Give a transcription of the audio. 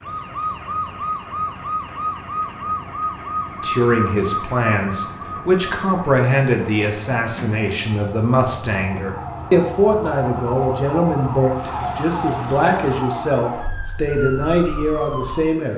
During his plans, which comprehended the assassination of the Mustanger. A fortnight ago, a gentleman burnt just as black as yourself stayed a night here on the same area.